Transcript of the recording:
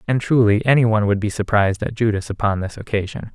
and truly anyone would be surprised at Judas upon this occasion.